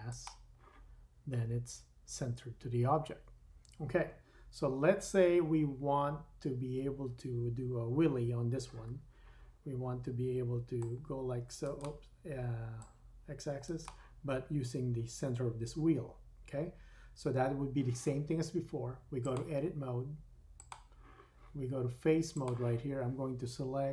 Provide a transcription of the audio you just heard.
mass, then it's centered to the object. Okay, so let's say we want to be able to do a wheelie on this one. We want to be able to go like so, x-axis, but using the center of this wheel. Okay, so that would be the same thing as before. We go to edit mode, we go to face mode right here. I'm going to select